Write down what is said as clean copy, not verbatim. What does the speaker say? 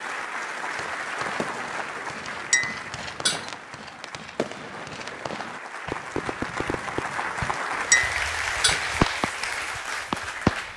(no speech)